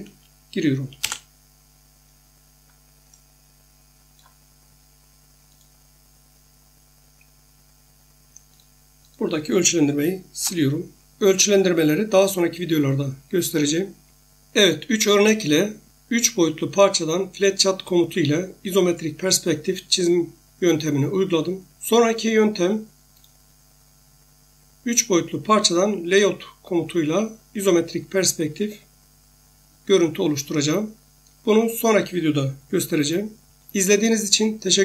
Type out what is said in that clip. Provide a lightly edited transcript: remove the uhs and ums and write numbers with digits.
Giriyorum. Buradaki ölçülendirmeyi siliyorum. Ölçülendirmeleri daha sonraki videolarda göstereceğim. Evet, 3 örnek ile 3 boyutlu parçadan flat shot komutu ile izometrik perspektif çizim yöntemini uyguladım. Sonraki yöntem 3 boyutlu parçadan layout komutuyla izometrik perspektif görüntü oluşturacağım. Bunu sonraki videoda göstereceğim. İzlediğiniz için teşekkür ederim.